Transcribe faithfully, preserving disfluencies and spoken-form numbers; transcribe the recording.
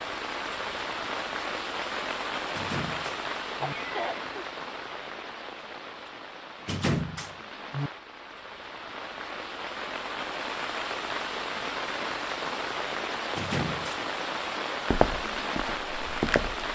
(no speech)